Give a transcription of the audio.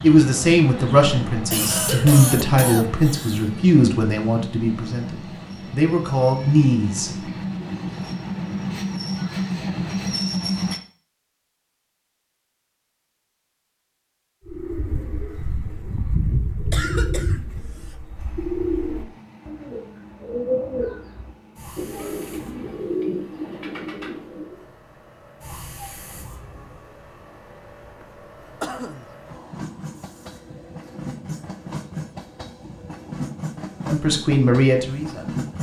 It was the same with the Russian princes, to whom the title of prince was refused when they wanted to be presented. They were called knees. Empress Queen Maria Theresa.